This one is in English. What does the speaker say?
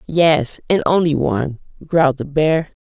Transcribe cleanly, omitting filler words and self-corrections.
"Yes, and only one," growled the bear.